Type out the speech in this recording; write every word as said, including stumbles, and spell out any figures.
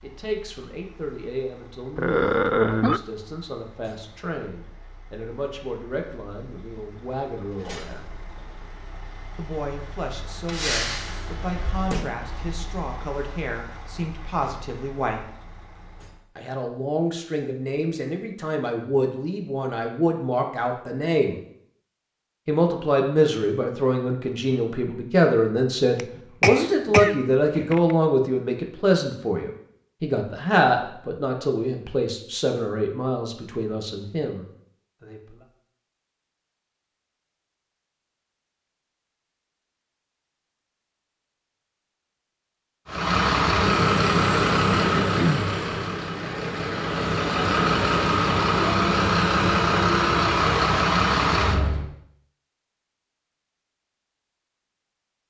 It takes from eight thirty a m until noon this distance on a fast train, and in a much more direct line with a little wagon road around. The boy flushed so red that by contrast his straw-colored hair seemed positively white. I had a long string of names, and every time I would leave one, I would mark out the name. He multiplied misery by throwing uncongenial people together, and then said, "Wasn't it lucky that I could go along with you and make it pleasant for you?" He got the hat, but not till we had placed seven or eight miles between us and him.